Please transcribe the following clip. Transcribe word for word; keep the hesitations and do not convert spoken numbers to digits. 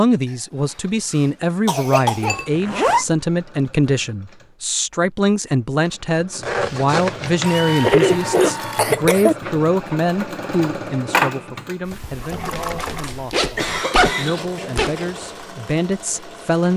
Among these was to be seen every variety of age, sentiment, and condition. Striplings and blanched heads, wild, visionary enthusiasts, grave, heroic men who, in the struggle for freedom, had ventured all and lost all. Nobles and beggars, bandits, felons,